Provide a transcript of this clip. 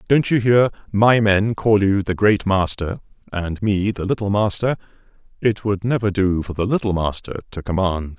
Don't you hear my men call you the Great Master, and me the Little Master? It would never do for the Little Master to command.